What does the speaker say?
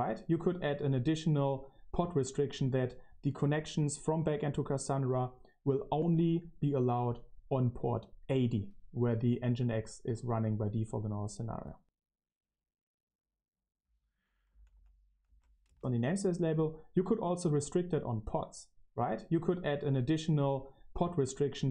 right? You could add an additional pod restriction that the connections from backend to Cassandra will only be allowed on port 80, where the Nginx is running by default in our scenario. On the namespace label, you could also restrict it on pods, right? You could add an additional pod restriction